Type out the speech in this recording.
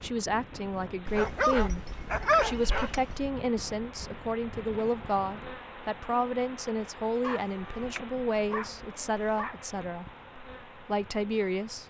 She was acting like a great queen. She was protecting innocents according to the will of God, that providence in its holy and impenetrable ways, etc., etc. Like Tiberius,